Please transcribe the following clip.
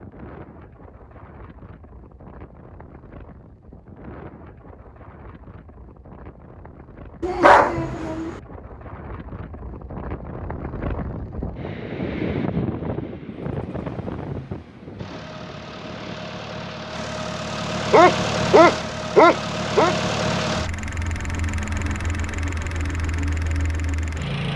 (no speech)